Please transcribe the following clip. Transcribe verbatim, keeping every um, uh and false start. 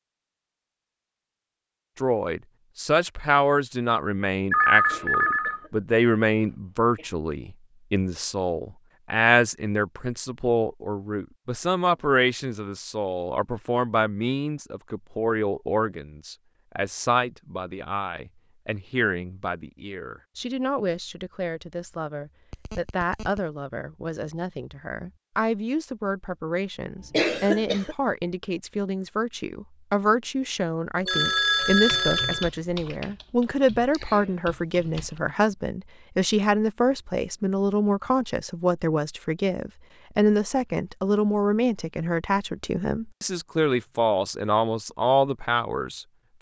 Destroyed. Such powers do not remain actually, but they remain virtually in the soul, as in their principle or root. But some operations of the soul are performed by means of corporeal organs, as sight by the eye, and hearing by the ear. She did not wish to declare to this lover that that other lover was as nothing to her. I have used the word preparations, and it in part indicates Fielding's virtue, a virtue shown, I think, in this book as much as anywhere. One could have better pardoned her forgiveness of her husband if she had in the first place been a little more conscious of what there was to forgive, and in the second a little more romantic in her attachment to him. This is clearly false in almost all the powers,